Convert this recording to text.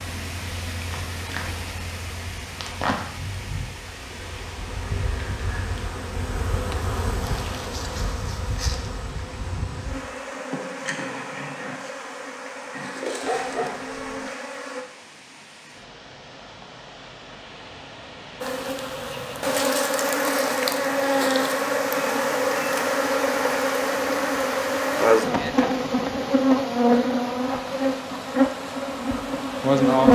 Wasn't all